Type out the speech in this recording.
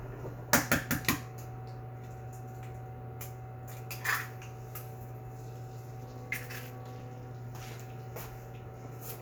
(no speech)